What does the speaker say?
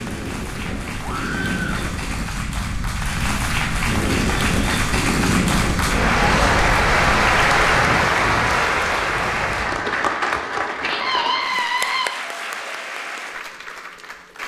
(no speech)